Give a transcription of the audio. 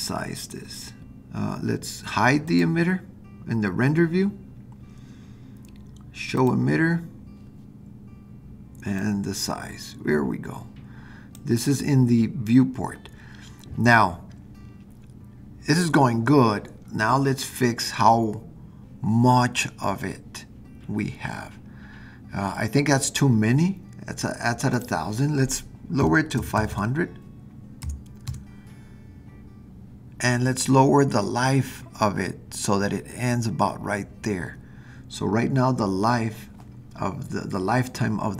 size this. Let's hide the emitter in the render view. Show emitter and the size. There we go. This is in the viewport. Now, this is going good. Now let's fix how much of it we have. I think that's too many. That's at 1,000. Let's lower it to 500. And let's lower the life of it so that it ends about right there. So right now the life of the lifetime of